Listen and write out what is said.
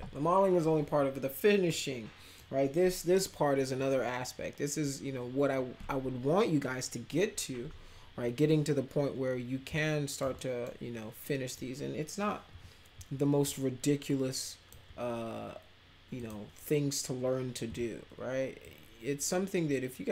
The modeling is only part of it. The finishing, right? This part is another aspect. This is, you know, what I would want you guys to get to, right? Getting to the point where you can start to, you know, finish these. And it's not the most ridiculous, you know, things to learn to do, right? It's something that if you guys